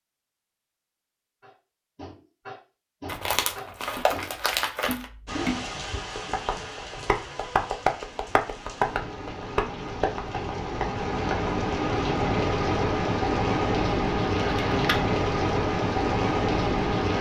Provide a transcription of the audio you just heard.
(no speech)